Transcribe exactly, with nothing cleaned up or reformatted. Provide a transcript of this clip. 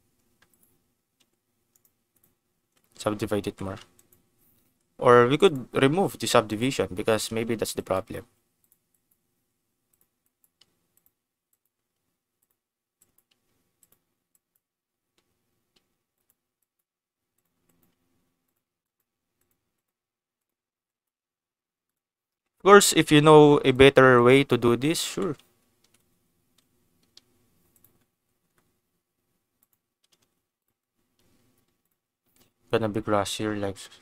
Subdivide it more. Or we could remove the subdivision because maybe that's the problem. Of course, if you know a better way to do this, sure. Gonna be grass here like